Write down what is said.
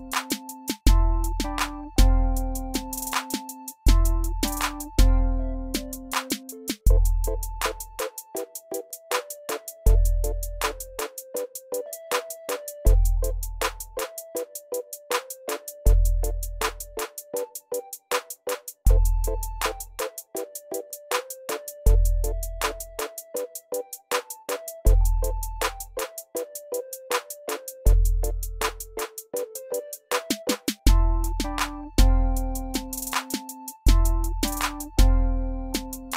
(no speech)